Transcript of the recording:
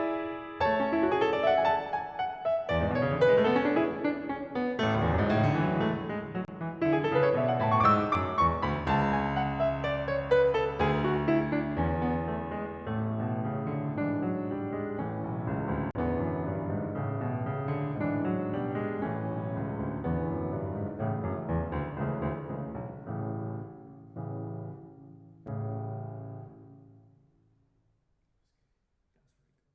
(no speech)